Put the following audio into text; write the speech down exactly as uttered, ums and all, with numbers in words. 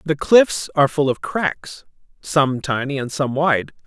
The cliffs are full of cracks, some tiny and some wide,